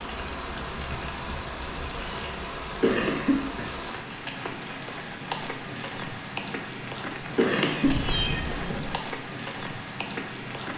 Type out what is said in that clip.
(no speech)